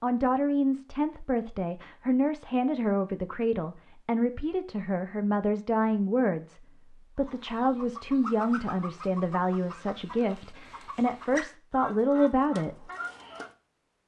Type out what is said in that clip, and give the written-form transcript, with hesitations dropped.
On Dotterine's 10th birthday her nurse handed her over the cradle, and repeated to her mother's dying words, but the child was too young to understand the value of such a gift, and at first thought little about it.